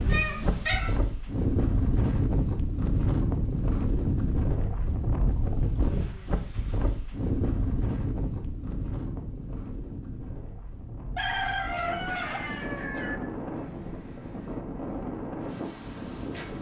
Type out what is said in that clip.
(no speech)